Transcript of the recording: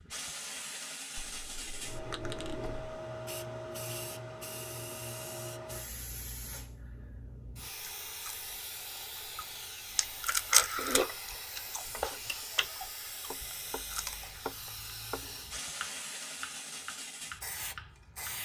(no speech)